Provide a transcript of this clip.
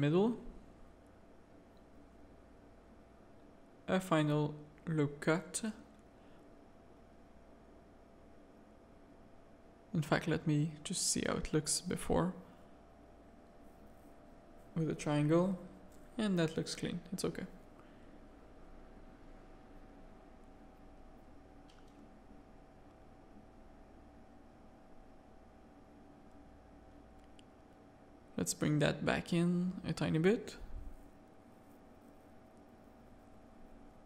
middle. A final loop cut. In fact, let me just see how it looks before with a triangle, and that looks clean. It's okay. Let's bring that back in a tiny bit.